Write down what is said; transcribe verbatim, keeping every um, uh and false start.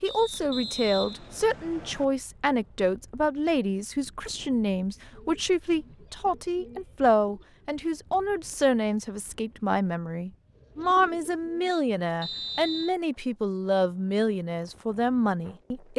He also retailed certain choice anecdotes about ladies whose Christian names were chiefly Totty and Flo, and whose honored surnames have escaped my memory. Marm is a millionaire, and many people love millionaires for their money.